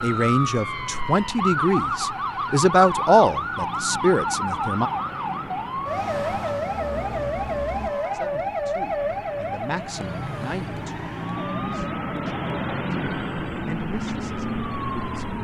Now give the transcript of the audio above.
A range of 20 degrees is about all that the spirits in the thermometer 72 and the maximum 92 degrees. And mysticism is